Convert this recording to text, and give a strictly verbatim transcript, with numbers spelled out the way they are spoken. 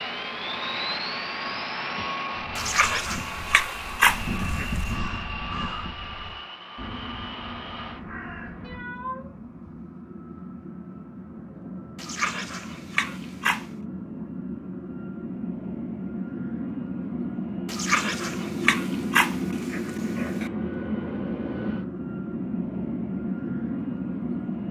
(no speech)